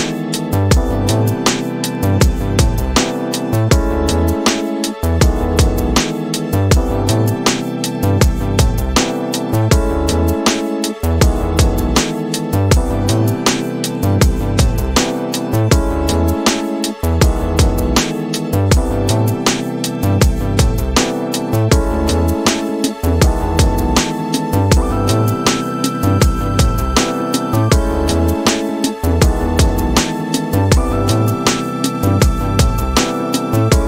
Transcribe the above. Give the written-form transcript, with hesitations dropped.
(no speech)